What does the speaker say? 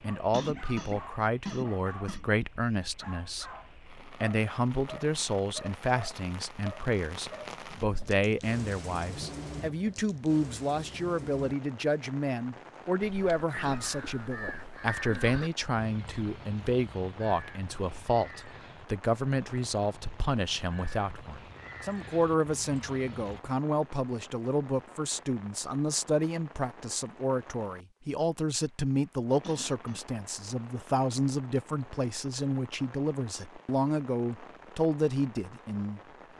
And all the people cried to the Lord with great earnestness, and they humbled their souls in fastings and prayers, both they and their wives. Have you two boobs lost your ability to judge men, or did you ever have such ability? After vainly trying to inveigle Locke into a fault, the government resolved to punish him without one. Some quarter of a century ago, Conwell published a little book for students on the study and practice of oratory. He alters it to meet the local circumstances of the thousands of different places in which he delivers it. Long ago, told that he did, in